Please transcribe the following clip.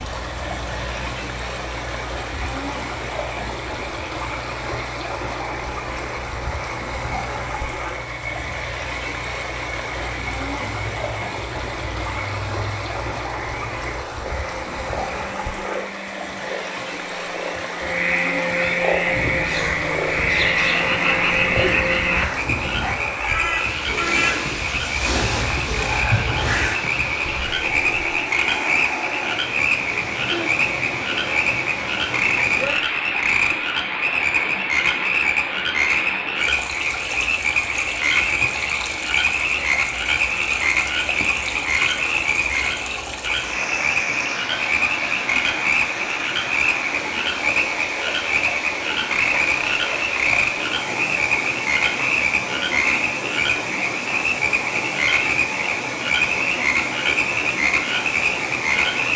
(no speech)